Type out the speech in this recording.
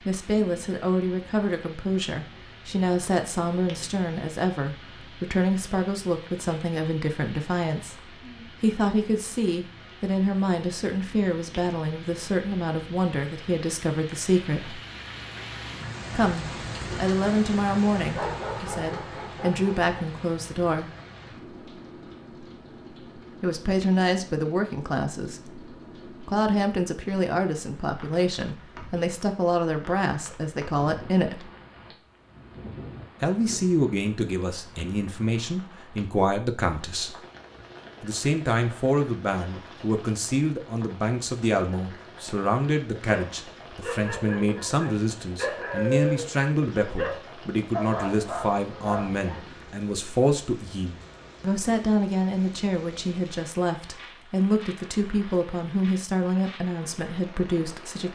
Miss Bayliss had already recovered her composure. She now sat somber and stern as ever, returning Spargo's look with something of indifferent defiance. He thought he could see that in her mind a certain fear was battling with a certain amount of wonder that he had discovered the secret. "Come, at 11 tomorrow morning," he said, and drew back and closed the door. It was patronized by the working classes. Cloudhampton's a purely artisan population, and they stuff a lot of their brass, as they call it, in it. "Shall we see you again to give us any information?" inquired the Countess. At the same time, 4 of the band, who were concealed on the banks of the Almo, surrounded the carriage. The Frenchman made some resistance and nearly strangled Beppo, but he could not resist 5 armed men, and was forced to yield. Beppo sat down again in the chair which he had just left, and looked at the 2 people upon whom his startling announcement had produced such a